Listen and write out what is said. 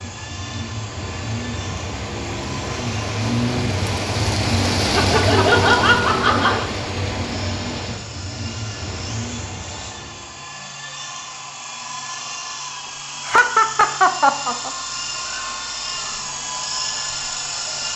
(no speech)